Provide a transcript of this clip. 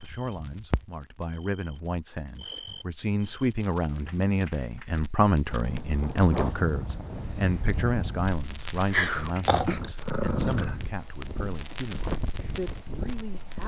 The shorelines, marked by a ribbon of white sand, were seen sweeping around many a bay and promontory in elegant curves, and picturesque islands rising from mountains, and some of them capped with pearly cuticle.